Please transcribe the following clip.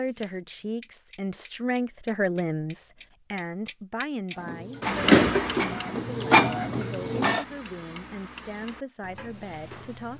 to her cheeks and strength to her limbs, and by and by Peace was allowed to go into her room and stand beside her bed to talk